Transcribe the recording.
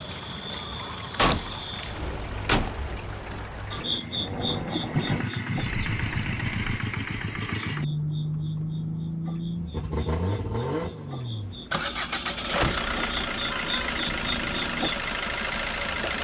(no speech)